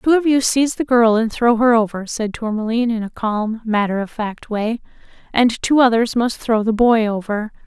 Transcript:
"Two of you seize the girl and throw her over," said Tourmaline in a calm, matter-of-fact way, "and 2 others must throw the boy over.